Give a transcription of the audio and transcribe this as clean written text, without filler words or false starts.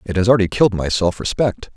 It has already killed my self-respect.